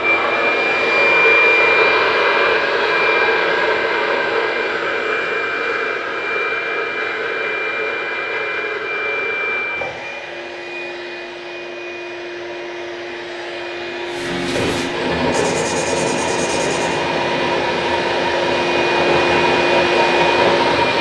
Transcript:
(no speech)